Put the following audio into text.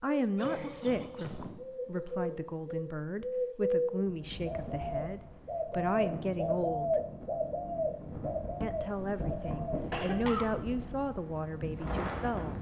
"I am not sick," replied the Golden Bird, with a gloomy shake of the head, "but I am getting old. I can't tell everything, and no doubt you saw the Water Babies yourselves.